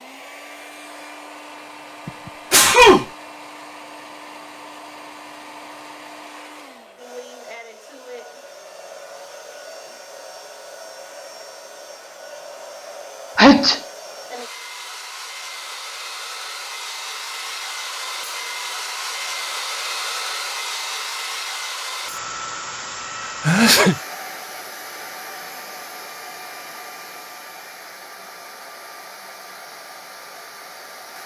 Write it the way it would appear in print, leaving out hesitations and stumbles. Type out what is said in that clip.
(no speech)